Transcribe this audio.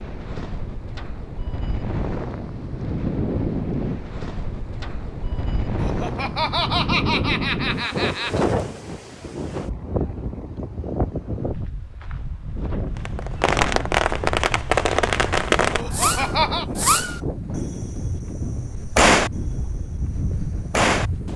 (no speech)